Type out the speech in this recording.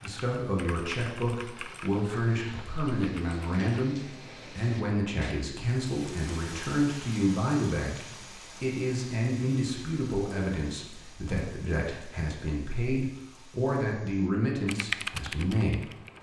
The stub of your checkbook will furnish a permanent memorandum, and when the check is canceled and returned to you by the bank, it is an indisputable evidence that the debt has been paid or that the remittance has been made.